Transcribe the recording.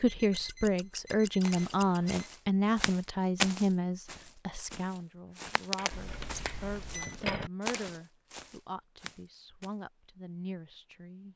could hear Spriggs urging them on and anathematizing him as a scoundrel, robber, burglar, and murderer who ought to be swung up to the nearest tree.